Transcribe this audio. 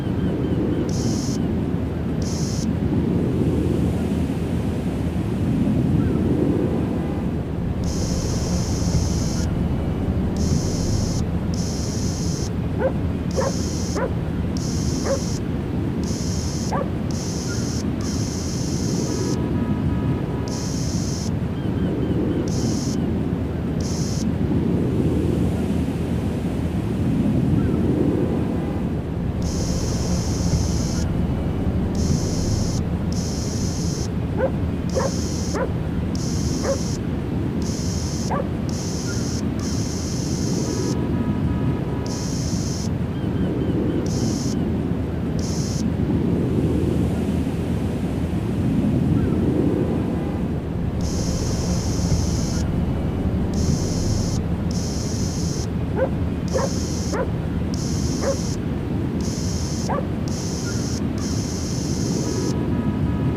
(no speech)